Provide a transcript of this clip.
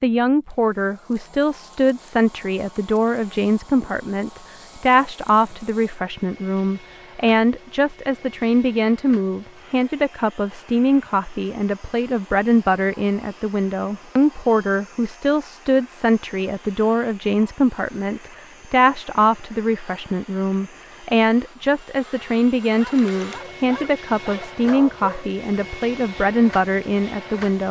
The young porter, who still stood sentry at the door of Jane's compartment, dashed off to the refreshment room, and, just as the train began to move, handed a cup of steaming coffee and a plate of bread and butter in at the window. The young porter, who still stood sentry at the door of Jane's compartment, dashed off to the refreshment room, and, just as the train began to move, handed a cup of steaming coffee and a plate of bread and butter in at the window.